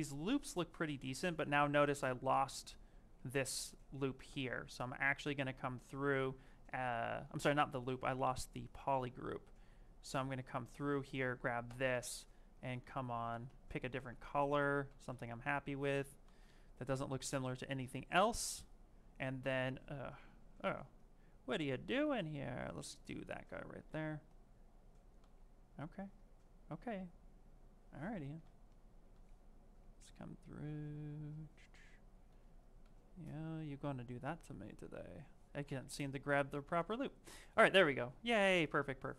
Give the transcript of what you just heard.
These loops look pretty decent, but now notice I lost this loop here. So I'm actually going to come through, I'm sorry, not the loop, I lost the poly group. So I'm going to come through here, grab this, and come on, pick a different color, something I'm happy with that doesn't look similar to anything else. And then, oh, what are you doing here? Let's do that guy right there. Okay, okay, alrighty. Let's come through. Yeah, you're going to do that to me today. I can't seem to grab the proper loop. All right, there we go. Yay, perfect, perfect.